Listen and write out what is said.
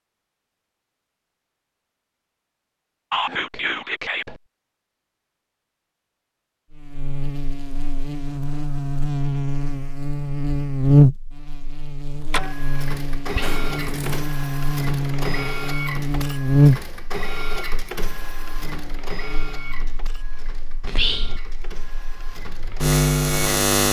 Duplicate.